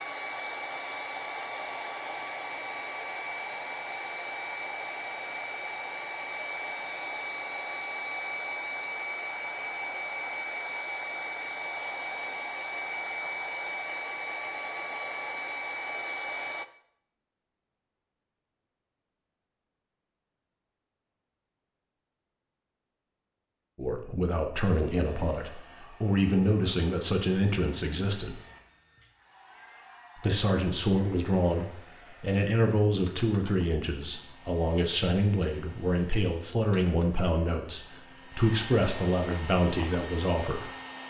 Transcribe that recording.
Without turning in upon it, or even noticing that such an entrance existed. The sergeant's sword was drawn, and at intervals of 2 or 3 inches along its shining blade were impaled fluttering 1-pound notes, to express the lavish bounty that was offered.